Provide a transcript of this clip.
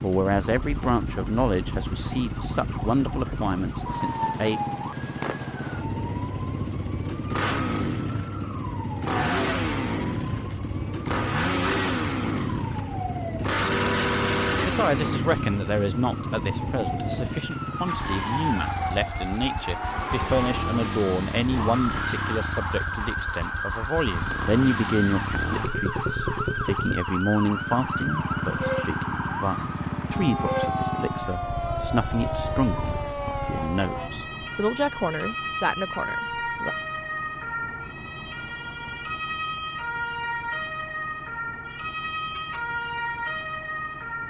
For whereas every branch of knowledge has received such wonderful acquirements since its age, scientists reckon that there is not at this present a sufficient quantity of new matter left in nature to furnish and adorn any one particular subject to the extent of a volume. Then you begin your Catholic treatise, taking every morning fasting, first shaking the vial, 3 drops of this elixir, snuffing it strongly up your nose. Little Jack Horner sat in a corner.